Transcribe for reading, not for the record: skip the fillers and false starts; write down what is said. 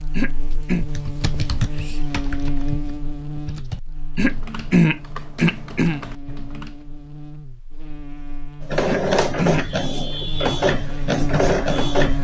(no speech)